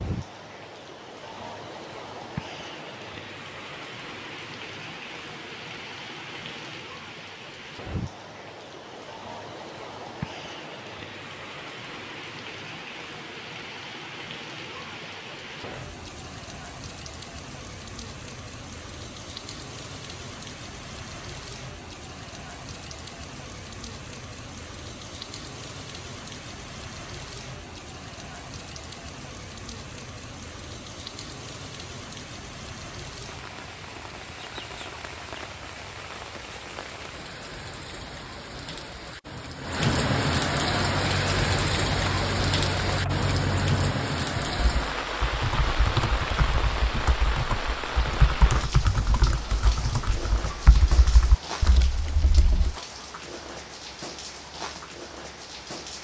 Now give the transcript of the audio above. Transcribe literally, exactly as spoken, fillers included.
(no speech)